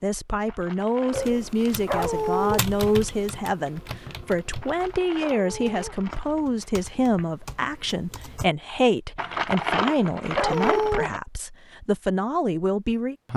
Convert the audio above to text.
This piper knows his music as a god knows his heaven. For 20 years he has composed his hymn of action and hate, and finally, tonight perhaps, the finale will be